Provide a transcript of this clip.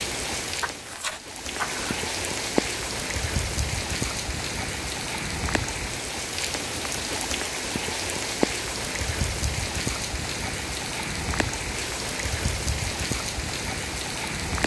(no speech)